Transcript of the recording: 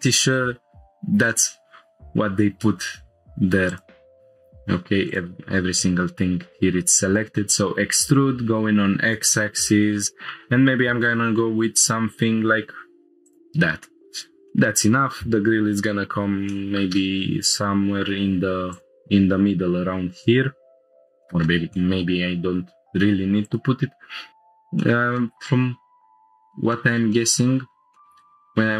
T-shirt, that's what they put there. Okay, every single thing here it's selected. So extrude, going on x-axis, and maybe I'm gonna go with something like that. That's enough. The grill is gonna come maybe somewhere in the middle around here, or maybe I don't really need to put it. From what I'm guessing, when